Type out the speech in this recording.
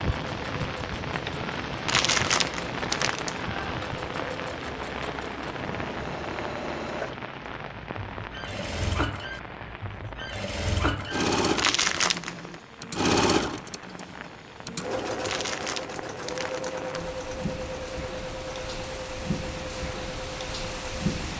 (no speech)